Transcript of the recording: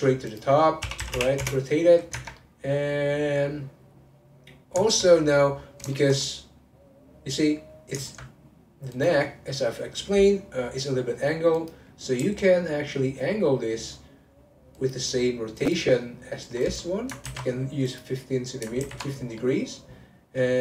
straight to the top, right? Rotate it. And also now, because you see it's the neck, as I've explained, is a little bit angled, so you can actually angle this with the same rotation as this one. You can use 15 degrees, and